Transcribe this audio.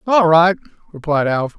"All right," replied Alf.